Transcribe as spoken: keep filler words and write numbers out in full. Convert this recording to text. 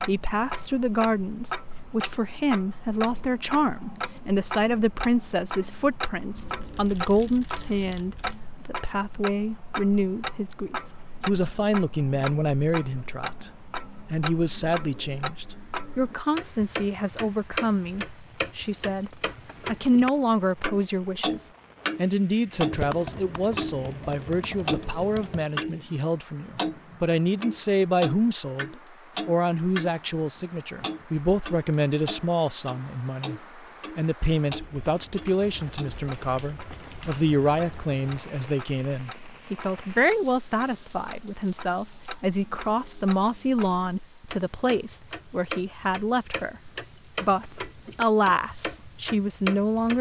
He passed through the gardens, which for him had lost their charm, and the sight of the princess's footprints on the golden sand of the pathway renewed his grief. He was a fine-looking man when I married him, Trot, and he was sadly changed. Your constancy has overcome me, she said. I can no longer oppose your wishes. And indeed, said Travels, it was sold by virtue of the power of management he held from you. But I needn't say by whom sold, or on whose actual signature. We both recommended a small sum in money, and the payment, without stipulation to Mister Micawber, of the Uriah claims as they came in. He felt very well satisfied with himself as he crossed the mossy lawn to the place where he had left her. But, alas, she was no longer